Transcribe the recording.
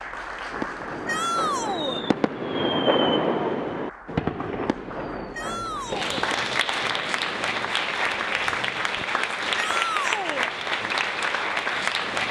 (no speech)